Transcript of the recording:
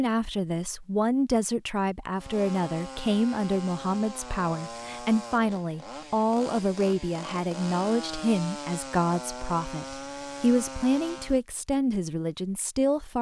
After this, one desert tribe after another came under Muhammad's power, and finally, all of Arabia had acknowledged him as God's prophet. He was planning to extend his religion still farther